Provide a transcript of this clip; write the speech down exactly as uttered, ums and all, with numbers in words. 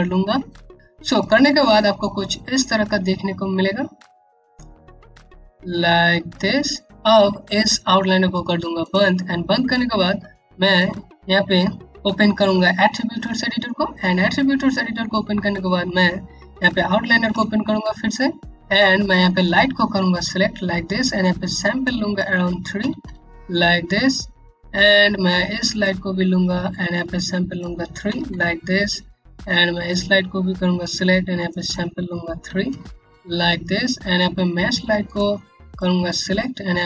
कर लूंगा। सो करने के बाद आपको कुछ इस तरह का देखने को मिलेगा, लाइक दिस। अब इस आउटलाइनर को कर दूंगा बंद, एंड बंद करने के बाद मैं यहाँ पे ओपन करूंगा एट्रीब्यूटर्स एडिटर को, एंड एट्रीब्यूटर्स एडिटर को ओपन करने के बाद मैं यहाँ पे आउटलाइनर को ओपन करूंगा फिर से, एंड मैं यहाँ पे लाइट को करूंगा सिलेक्ट लाइक दिस, एंड यहाँ पे सैंपल लूंगा around three like this, and मैं इस लाइट को भी लूंगा एंड यहाँ पे सैंपल लूंगा थ्री लाइक दिस, एंड मैं इस लाइट को भी करूंगा सिलेक्ट एंड यहाँ पे सैंपल लूंगा थ्री लाइक दिस, एंड यहाँ पे मैच लाइट को करूंगा सिलेक्ट एंड